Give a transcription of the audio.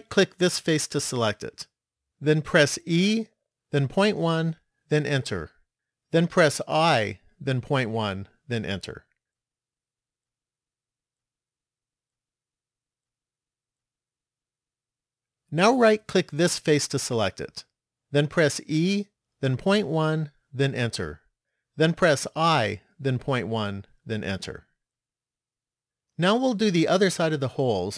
click this face to select it. Then press E, then point 1, then enter. Then press I, then point 1, then enter. Now right-click this face to select it. Then press E, then point 1, then enter. Then press I, then point 1, then enter. Now we'll do the other side of the holes